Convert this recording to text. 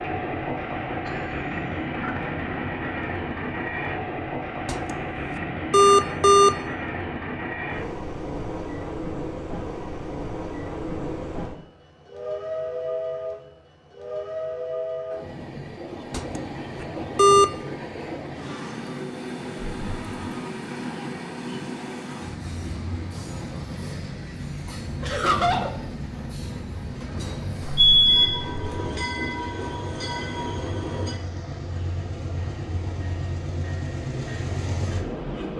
(no speech)